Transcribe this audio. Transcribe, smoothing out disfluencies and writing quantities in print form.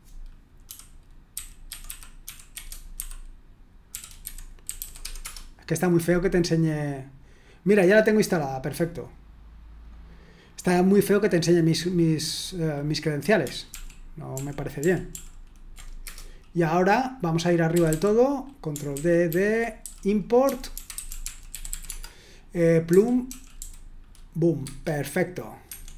Es que está muy feo que te enseñe... Mira, ya la tengo instalada, perfecto. Está muy feo que te enseñe mis credenciales. No me parece bien. Y ahora vamos a ir arriba del todo. Control D de import. Plum. Boom. Perfecto.